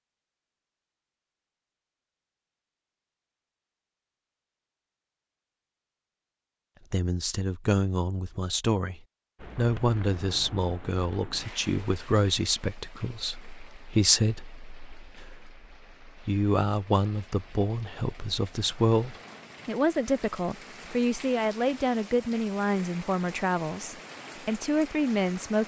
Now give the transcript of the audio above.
them instead of going on with my story. "No wonder this small girl looks at you with rosy spectacles," he said. "You are one of the born helpers of this world." It wasn't difficult, for you see I had laid down a good many lines in former travels, and 2 or 3 men smoking